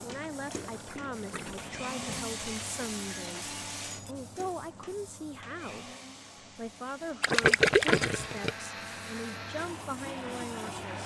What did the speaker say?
When I left, I promised I'd try to help him someday, although I couldn't see how. My father heard footsteps and he jumped behind the rhinoceros.